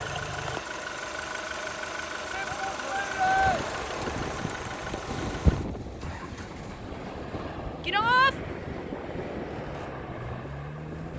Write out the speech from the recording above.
Get off!